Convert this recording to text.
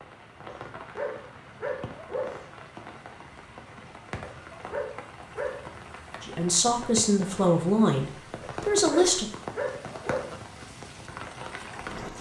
and softness in the flow of line, there's a list